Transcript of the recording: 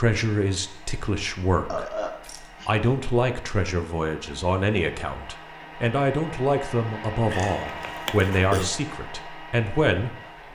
Treasure is ticklish work. I don't like treasure voyages on any account, and I don't like them above all when they are secret, and when,